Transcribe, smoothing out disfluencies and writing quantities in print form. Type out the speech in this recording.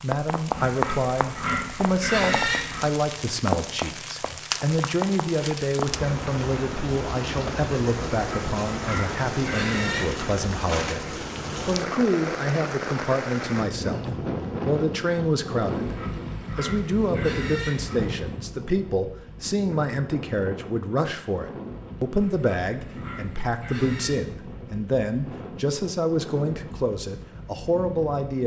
"Madam," I replied, "for myself, I like the smell of cheese, and the journey the other day with them from Liverpool I shall ever look back upon as a happy ending to a pleasant holiday." From Crewe I had the compartment to myself, for the train was crowded. As we drew up at the different stations, the people, seeing my empty carriage, would rush for it, open the bag, and pack the boots in; and then, just as I was going to close it, a horrible idea